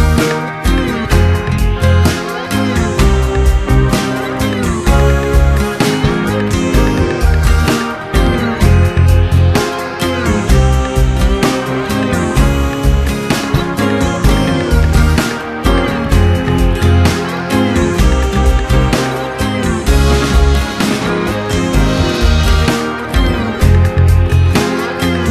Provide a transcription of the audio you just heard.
(no speech)